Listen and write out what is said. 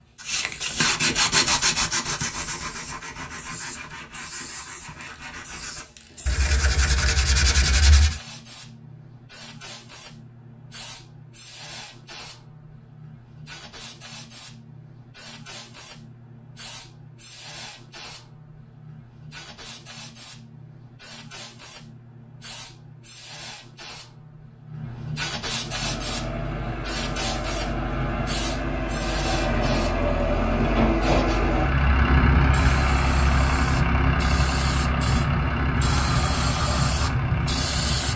(no speech)